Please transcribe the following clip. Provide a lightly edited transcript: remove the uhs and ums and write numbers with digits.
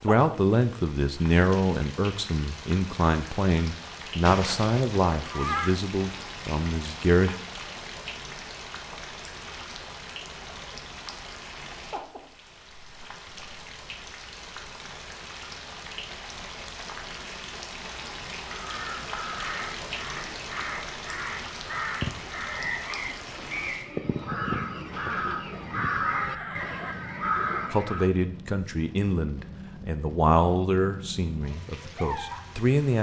Throughout the length of this narrow and irksome inclined plane, not a sign of life was visible from this garish. Cultivated country inland and the wilder scenery of the coast. 3 in the